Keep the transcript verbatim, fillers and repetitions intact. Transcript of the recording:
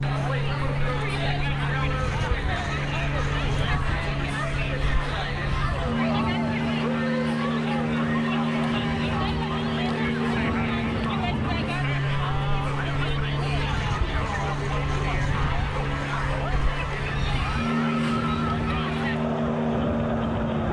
(no speech)